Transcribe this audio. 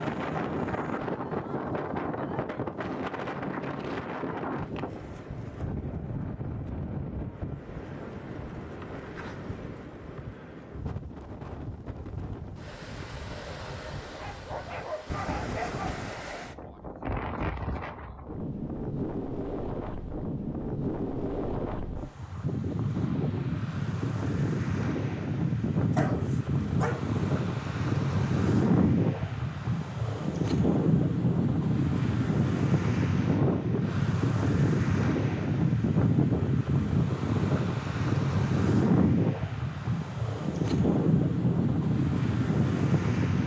(no speech)